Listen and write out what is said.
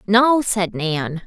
"No," said Nan.